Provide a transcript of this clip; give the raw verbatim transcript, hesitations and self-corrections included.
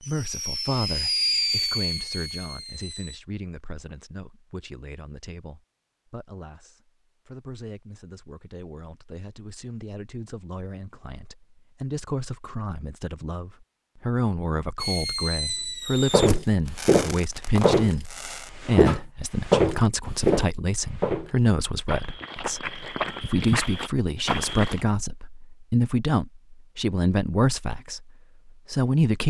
"Merciful Father!" exclaimed Sir John as he finished reading the president's note, which he laid on the table. But alas, for the prosaicness of this workaday world, they had to assume the attitudes of lawyer and client, and discourse of crime instead of love. Her own were of a cold gray, her lips were thin, her waist pinched in, and, as the natural consequence of tight lacing, her nose was red. If we do speak freely, she will spread the gossip, and if we don't, she will invent worse facts. So in either case,